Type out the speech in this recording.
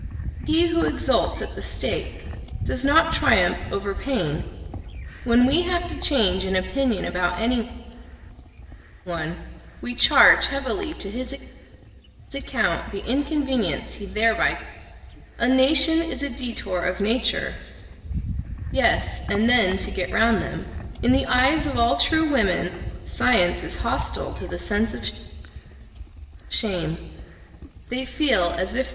He who exults at the stake does not triumph over pain. When we have to change an opinion about anyone, we charge heavily to his account the inconvenience he thereby. A nation is a detour of nature. Yes, and then to get round them. In the eyes of all true women, science is hostile to the sense of shame. They feel as if